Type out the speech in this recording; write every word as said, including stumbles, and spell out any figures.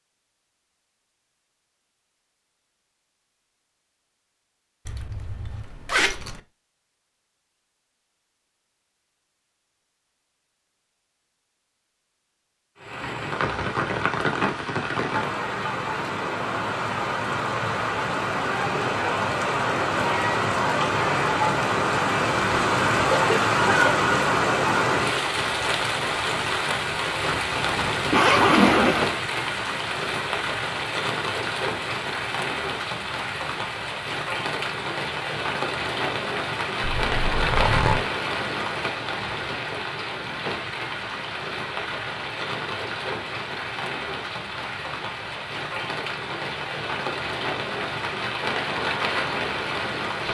(no speech)